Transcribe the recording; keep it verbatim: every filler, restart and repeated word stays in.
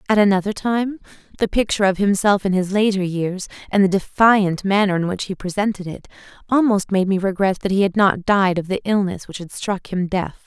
At another time, the picture of himself in his later years, and the defiant manner in which he presented it, almost made me regret that he had not died of the illness which had struck him deaf.